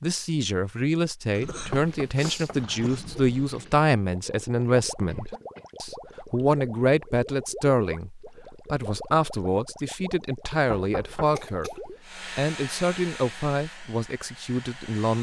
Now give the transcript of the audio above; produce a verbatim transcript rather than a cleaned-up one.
This seizure of real estate turned the attention of the Jews to the use of diamonds as an investment, who won a great battle at Stirling, but was afterwards defeated entirely at Falkirk, and in thirteen oh five was executed in London